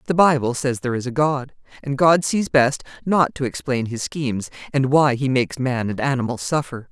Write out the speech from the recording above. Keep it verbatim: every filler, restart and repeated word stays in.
The Bible says there is a God, and God sees best not to explain his schemes and why he makes man and animals suffer.